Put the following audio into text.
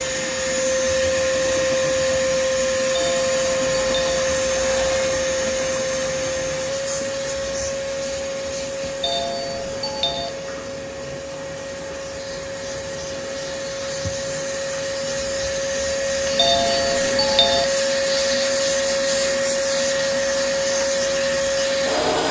(no speech)